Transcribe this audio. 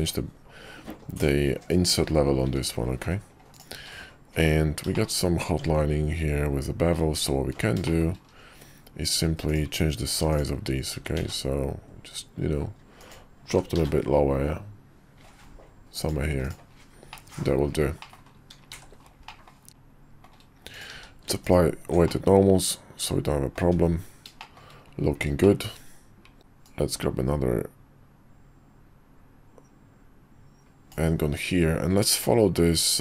is the insert level on this one, okay? And we got some hot lining here with the bevel, so what we can do is simply change the size of these, okay? So just, you know, drop them a bit lower, yeah? Somewhere here. That will do. Let's apply weighted normals so we don't have a problem. Looking good. Let's grab another handgun here and let's follow this